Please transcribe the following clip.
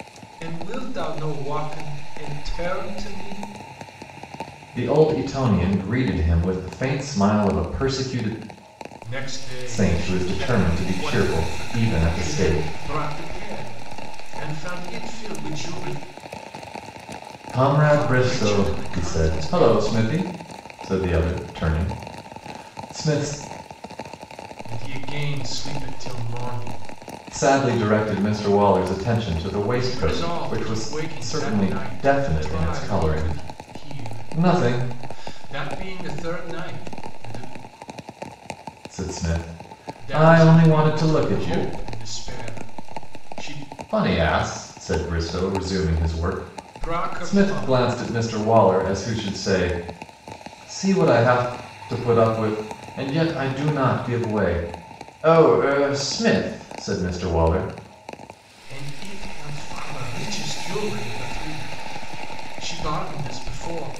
And wilt thou no waken and turn to me? The old Etonian greeted him with the faint smile of a persecuted saint who is determined to be cheerful, even at the stake. And found it filled with jubilee. Comrade Bristow, he said. Hello, Smithy, said the other, turning. Smith's. And he again sleepeth till morning. Sadly directed Mr. Waller's attention to the waistcoat, which was certainly definite in its coloring. Nothing. That being the third night, said Smith. I only wanted to look at you. Funny ass, said Bristow, resuming his work. Smith glanced at Mr. Waller as who should say, see what I have to put up with, and yet I do not give way. Oh, Smith, said Mr. Waller. And if your father riches jewelry of the three, she bargained this before.